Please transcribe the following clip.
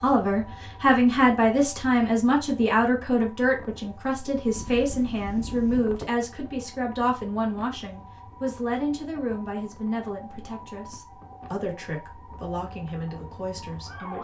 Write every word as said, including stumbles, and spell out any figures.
Oliver, having had by this time as much of the outer coat of dirt which encrusted his face and hands removed as could be scrubbed off in one washing, was led into the room by his benevolent protectress. Other trick, the locking him into the cloisters, in which